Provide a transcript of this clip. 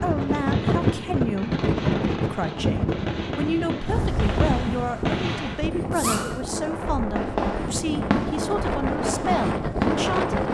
"Oh, ma'am, how can you?" cried Jane, "when you know perfectly well you're a little baby brother that we're so fond of. You see, he's sort of under a spell, enchanted,